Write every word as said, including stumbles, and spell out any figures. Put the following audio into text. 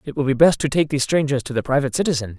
It will be best to take these strangers to the private citizen.